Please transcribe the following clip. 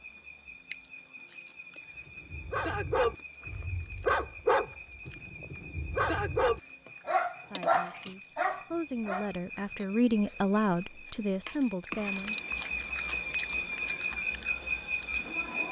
sighed Elsie, closing the letter after reading it aloud to the assembled family.